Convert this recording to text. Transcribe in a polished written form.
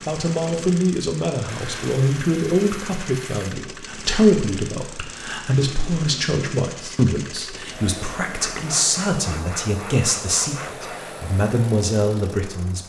About a mile from me is a manor house belonging to an old Catholic family, terribly devout, and as poor as church mice. He was practically certain that he had guessed the secret of Mademoiselle Le Breton's